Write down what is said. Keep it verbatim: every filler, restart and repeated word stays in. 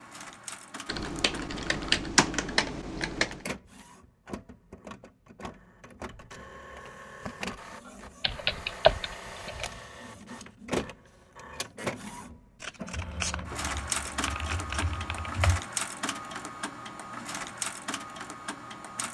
(no speech)